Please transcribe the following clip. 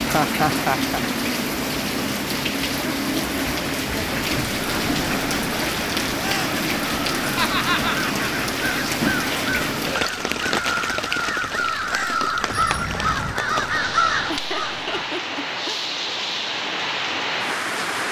(no speech)